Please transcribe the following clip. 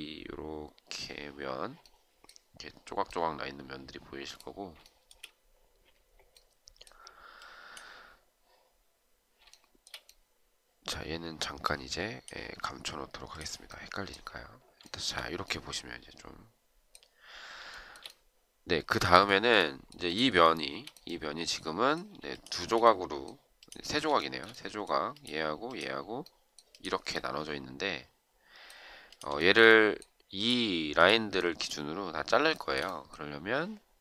이렇게 면, 이렇게 조각조각 나 있는 면들이 보이실 거고, 자, 얘는 잠깐 이제 감춰 놓도록 하겠습니다. 헷갈리니까요. 자, 이렇게 보시면 이제 좀, 네, 그 다음에는 이제 이 면이 지금은 두 조각으로, 세 조각이네요. 세 조각, 얘하고 이렇게 나눠져 있는데, 얘를 이 라인들을 기준으로 다 자를 거예요. 그러려면